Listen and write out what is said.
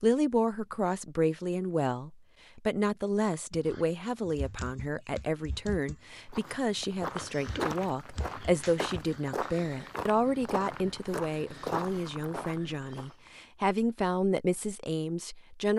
Lily bore her cross bravely and well, but not the less did it weigh heavily upon her at every turn because she had the strength to walk as though she did not bear it. It already got into the way of calling his young friend Johnny, having found that Mrs. Ames